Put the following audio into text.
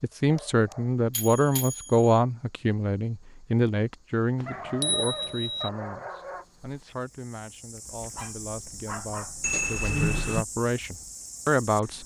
It seems certain that water must go on accumulating in the lake during the 2 or 3 summer months, and it's hard to imagine that all can be lost again by the winter's evaporation. Whereabouts